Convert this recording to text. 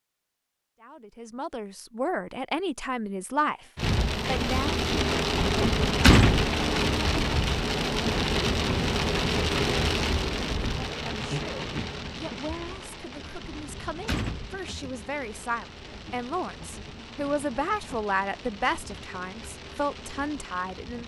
Doubted his mother's word at any time in his life, but now yet where else could the crookedness come in? First she was very silent, and Lawrence, who was a bashful lad at the best of times, felt tongue-tied and